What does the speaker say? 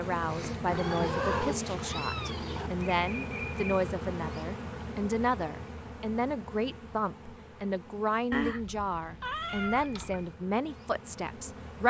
aroused by the noise of a pistol shot, and then the noise of another, and another, and then a great bump, and a grinding jar, and then the sound of many footsteps